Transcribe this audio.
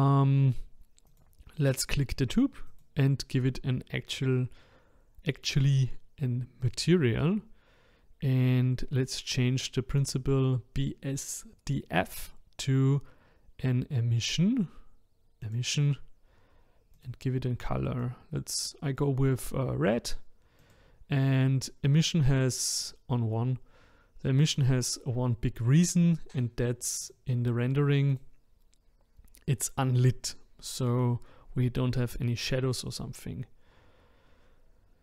Let's click the tube and give it an actually an material. And let's change the principal BSDF to an emission, and give it a color. I go with red, and emission has the emission has one big reason, and that's in the rendering, it's unlit. So we don't have any shadows or something.